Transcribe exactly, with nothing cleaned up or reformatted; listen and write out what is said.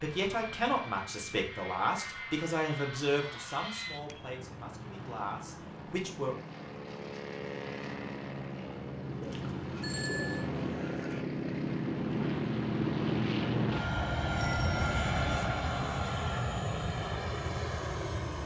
But yet I cannot much suspect the last, because I have observed some small plates of muscovy glass, which were...